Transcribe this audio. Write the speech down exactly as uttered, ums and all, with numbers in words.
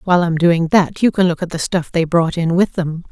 While I'm doing that, you can look at the stuff they brought in with them.